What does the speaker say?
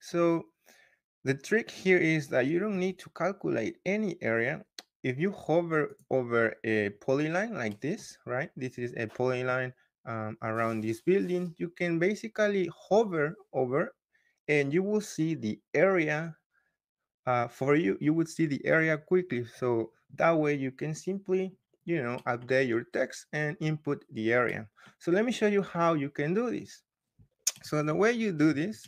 So the trick here is that you don't need to calculate any area. If you hover over a polyline like this, right? This is a polyline around this building. You can basically hover over and you will see the area for you. You would see the area quickly. So that way you can simply, update your text and input the area. So let me show you how you can do this. So the way you do this